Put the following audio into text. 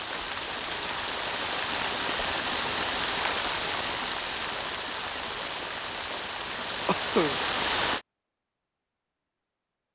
(no speech)